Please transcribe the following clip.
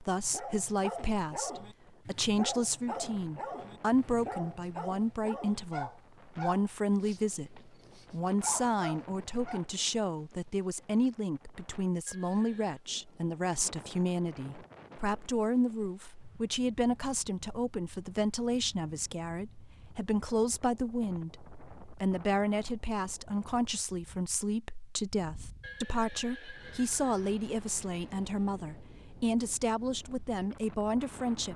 Thus his life passed, a changeless routine, unbroken by one bright interval, one friendly visit, one sign or token to show that there was any link between this lonely wretch and the rest of humanity. Trapdoor in the roof, which he had been accustomed to open for the ventilation of his garret, had been closed by the wind, and the baronet had passed unconsciously from sleep to death. Departure, he saw Lady Eversleigh and her mother, and established with them a bond of friendship